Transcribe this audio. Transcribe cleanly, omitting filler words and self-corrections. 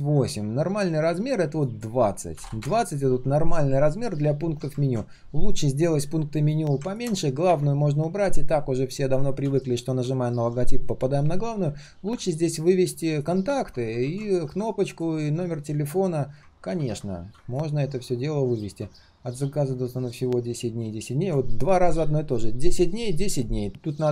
8. Нормальный размер это вот 20. 20 это вот нормальный размер для пунктов меню. Лучше сделать пункты меню поменьше. Главную можно убрать. И так уже все давно привыкли, что нажимаем на логотип, попадаем на главную. Лучше здесь вывести контакты и кнопочку, и номер телефона. Конечно, можно это все дело вывести. От заказа доступно всего 10 дней, 10 дней. Вот 2 раза одно и то же. 10 дней, 10 дней. Тут надо